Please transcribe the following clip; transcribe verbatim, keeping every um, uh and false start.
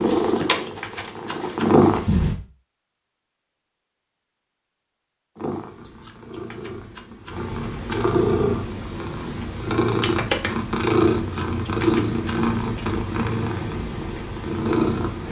(no speech)